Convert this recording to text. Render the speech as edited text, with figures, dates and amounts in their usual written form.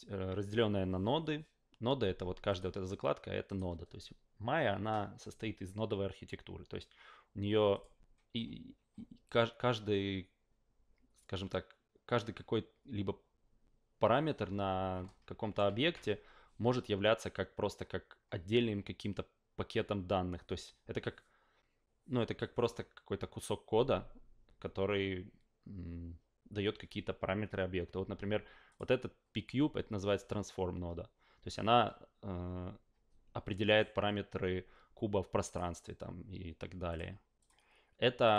разделенная на ноды. Нода — это вот каждая вот эта закладка, это нода. То есть Maya, она состоит из нодовой архитектуры. То есть у нее каждый, скажем так, каждый какой-либо параметр на каком-то объекте может являться просто как отдельным каким-то пакетом данных. То есть это как, это как просто какой-то кусок кода, который дает какие-то параметры объекта. Вот, например, вот этот pcube, это называется transform нода. То есть она определяет параметры куба в пространстве там, и так далее. Это